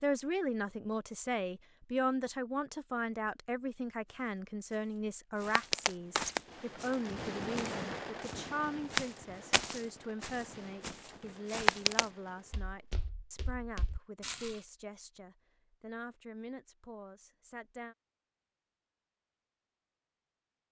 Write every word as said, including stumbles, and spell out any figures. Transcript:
There is really nothing more to say, beyond that I want to find out everything I can concerning this Araxes, if only for the reason that the charming princess who chose to impersonate his lady love last night sprang up with a fierce gesture, then after a minute's pause sat down